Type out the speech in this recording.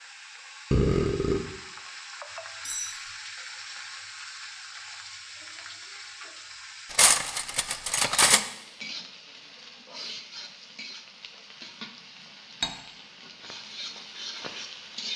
(no speech)